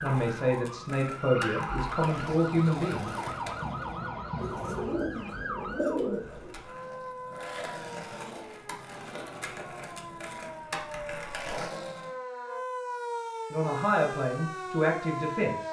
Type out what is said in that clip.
One may say that snake phobia is common to all human beings. On a higher plane, to active defense.